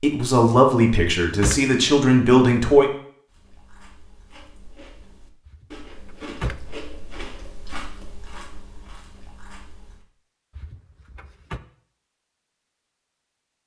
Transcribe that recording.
It was a lovely picture to see the children building toys.